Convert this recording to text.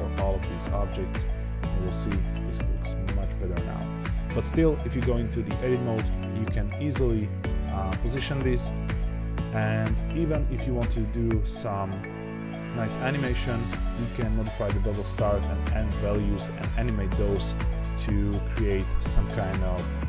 all of these objects, and we'll see this looks much better now. But still, if you go into the edit mode, you can easily position this, and even if you want to do some nice animation, you can modify the bevel start and end values and animate those to create some kind of